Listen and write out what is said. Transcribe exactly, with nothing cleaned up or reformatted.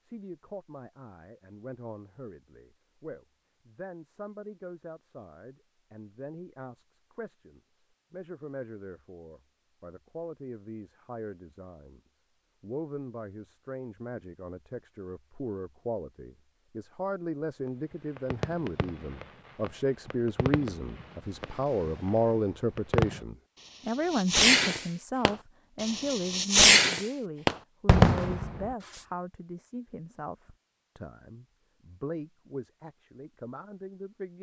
Celia caught my eye and went on hurriedly. Well, then somebody goes outside, and then he asks questions. Measure for measure, therefore, by the quality of these higher designs, woven by his strange magic on a texture of poorer quality, is hardly less indicative than Hamlet even, of Shakespeare's reason, of his power of moral interpretation. Everyone thinks of himself, and he lives most gaily, who knows best how to deceive himself. Time, Blake was actually commanding the brigade.